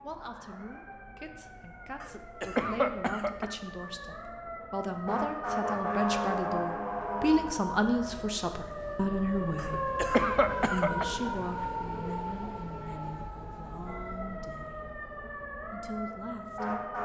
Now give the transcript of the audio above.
One afternoon, Kit and Kat were playing around the kitchen doorstep, while their mother sat on a bench by the door, peeling some onions for supper. Got in her way, and she walked many and many a long day, until at last